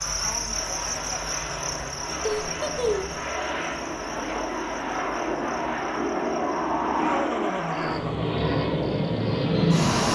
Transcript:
(no speech)